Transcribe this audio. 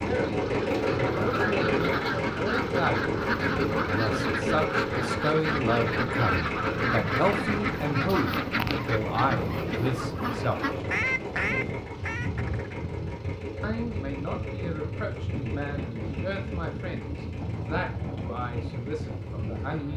Such bestowing love become, that healthy and holy will I this myself. Mine may not be a reproach to man and the earth my friends, that do I solicit from the honey